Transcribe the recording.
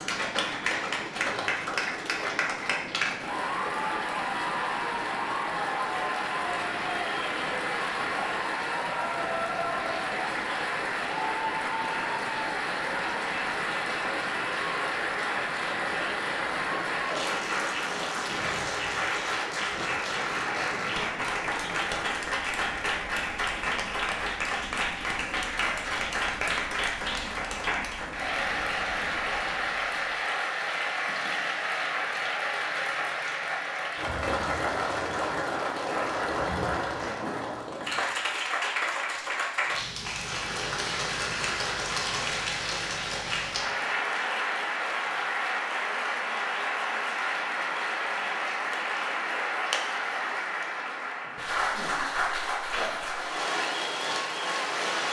(no speech)